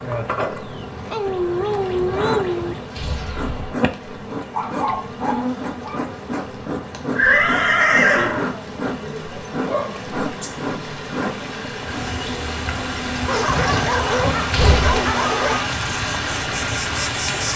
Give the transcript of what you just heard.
Yeah.